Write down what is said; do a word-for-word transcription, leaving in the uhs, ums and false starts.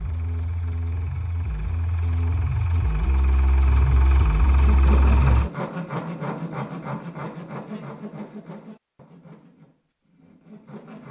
(no speech)